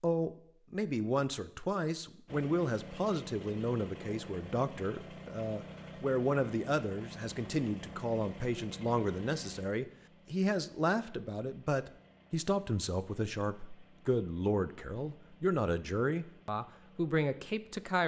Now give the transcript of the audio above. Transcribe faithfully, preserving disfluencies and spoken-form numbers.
Oh, maybe once or twice, when Will has positively known of a case where a doctor, uh, where one of the others has continued to call on patients longer than necessary. He has laughed about it, but he stopped himself with a sharp, "Good Lord, Carol, you're not a jury." Who bring a cape to Cairo.